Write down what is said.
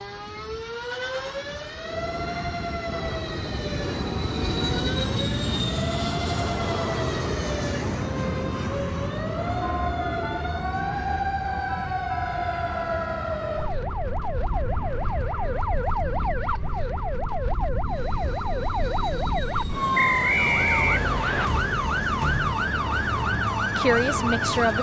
Curious mixture of